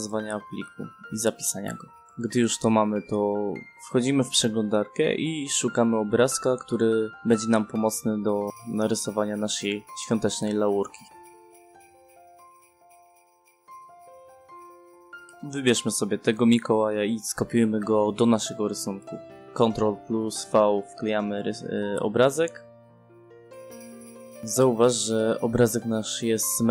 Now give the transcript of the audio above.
nazwania pliku i zapisania go. Gdy już to mamy, to wchodzimy w przeglądarkę i szukamy obrazka, który będzie nam pomocny do narysowania naszej świątecznej laurki. Wybierzmy sobie tego Mikołaja i skopiujmy go do naszego rysunku. Ctrl+V wklejamy obrazek. Zauważ, że obrazek nasz jest